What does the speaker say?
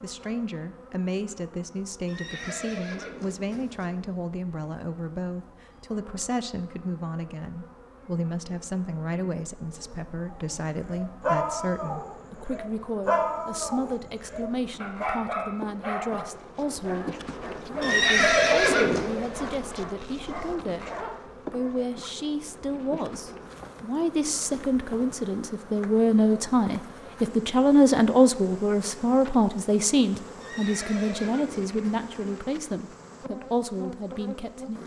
The stranger, amazed at this new stage of the proceedings, was vainly trying to hold the umbrella over both till the procession could move on again. "Well, he must have something right away," said Mrs. Pepper, decidedly. "That's certain." A quick recoil, a smothered exclamation on the part of the man he addressed. Oswald! Why, it was Oswald who had suggested that he should go there, go where she still was. Why this second coincidence if there were no tie? If the Challoners and Oswald were as far apart as they seemed, and his conventionalities would naturally place them, that Oswald had been kept in